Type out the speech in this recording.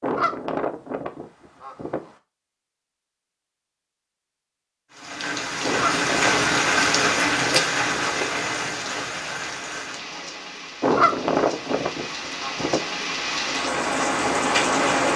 (no speech)